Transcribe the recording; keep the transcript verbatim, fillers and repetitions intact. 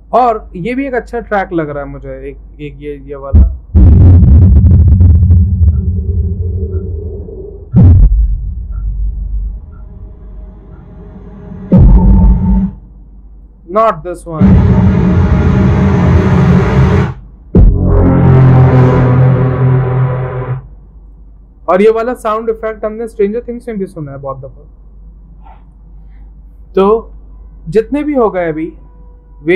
और ये भी एक अच्छा ट्रैक लग रहा है मुझे, एक एक ये ये वाला not this one. और ये वाला साउंड इफेक्ट हमने स्ट्रेंजर थिंग्स में भी सुना है बहुत दफा। तो जितने भी हो गए अभी